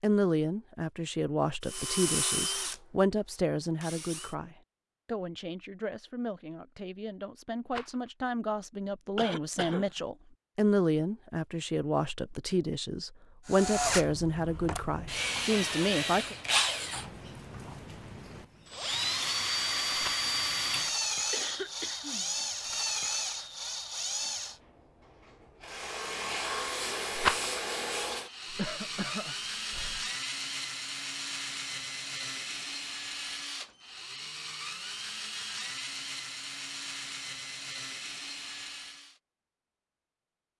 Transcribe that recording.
And Lillian, after she had washed up the tea dishes, went upstairs and had a good cry. Go and change your dress for milking, Octavia, and don't spend quite so much time gossiping up the lane with Sam Mitchell. And Lillian, after she had washed up the tea dishes, went upstairs and had a good cry. Seems to me if I could...